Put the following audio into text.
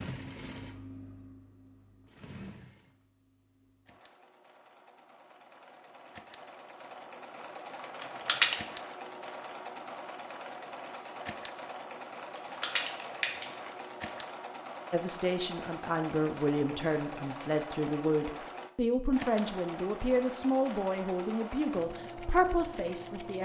Devastation and anger, William turned and fled through the wood. The open French window appeared a small boy holding a bugle, purple-faced with the